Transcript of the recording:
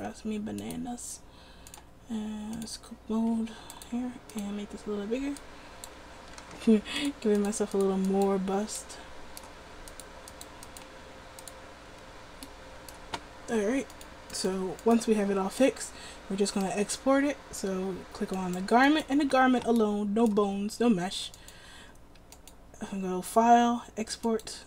That's me bananas. Scope mode here and make this a little bigger. Giving myself a little more bust. Alright, so once we have it all fixed, we're just going to export it. So click on the garment and the garment alone, no bones, no mesh. I'm going to go File, Export,